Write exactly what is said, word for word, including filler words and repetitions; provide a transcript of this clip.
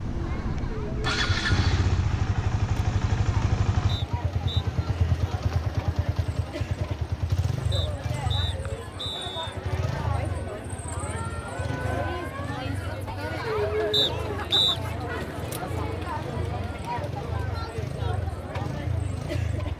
(no speech)